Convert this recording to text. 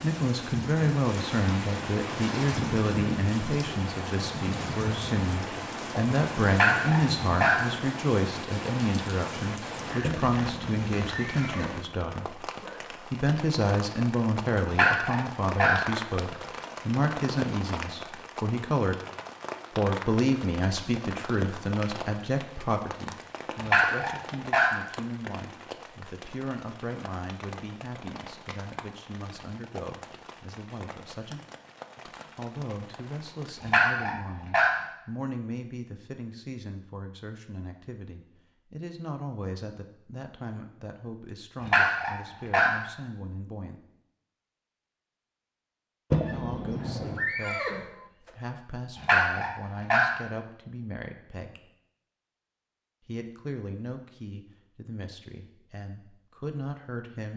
Nicholas could very well discern that the irritability and impatience of this speech were assumed, and that Bray, in his heart, was rejoiced at any interruption which promised to engage the attention of his daughter. He bent his eyes involuntarily upon the father as he spoke, and marked his uneasiness, for he colored. For, believe me, I speak the truth, the most abject poverty, the most wretched condition of human life, with a pure and upright mind, would be happiness to that which she must undergo as the wife of such a... Although, to restless and ardent minds, morning may be the fitting season for exertion and activity, it is not always at that time that hope is strongest or the spirit more sanguine and buoyant. Now I'll go to sleep till 5:30, when I must get up to be married, Peg. He had clearly no key to the mystery, and could not hurt him